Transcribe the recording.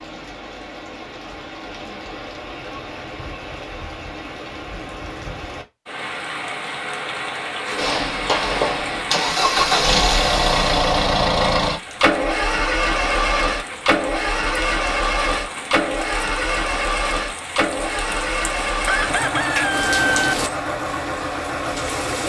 (no speech)